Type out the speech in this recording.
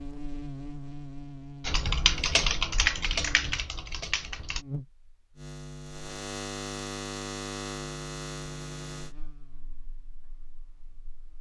(no speech)